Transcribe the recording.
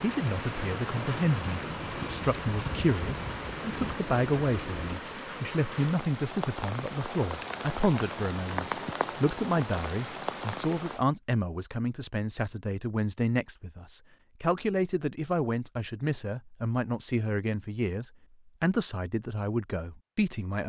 He did not appear to comprehend me, struck me as curious, and took the bag away from me, which left me nothing to sit upon but the floor. I pondered for a moment, looked at my diary, and saw that Aunt Emma was coming to spend Saturday to Wednesday next with us, calculated that if I went I should miss her and might not see her again for years, and decided that I would go, beating my